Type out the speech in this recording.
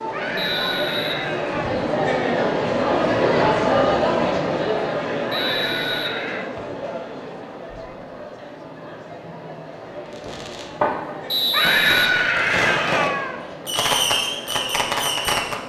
(no speech)